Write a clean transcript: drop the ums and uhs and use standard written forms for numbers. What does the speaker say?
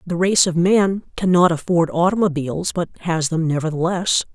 The race of man cannot afford automobiles, but has them nevertheless.